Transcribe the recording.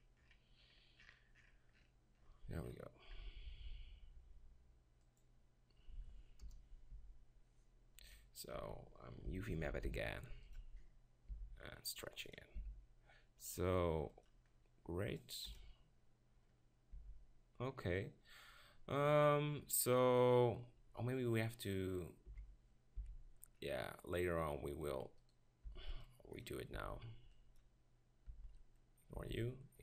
There we go. So I'm UV map it again and stretching it. So great. Okay. So or maybe we have to, yeah, later on we will redo it now. Ignore you.